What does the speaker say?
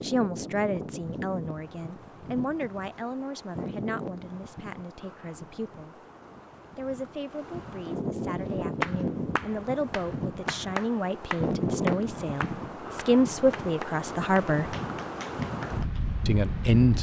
She almost dreaded seeing Eleanor again, and wondered why Eleanor's mother had not wanted Miss Patten to take her as a pupil. There was a favorable breeze this Saturday afternoon, and the little boat with its shining white paint and snowy sail skimmed swiftly across the harbor. An end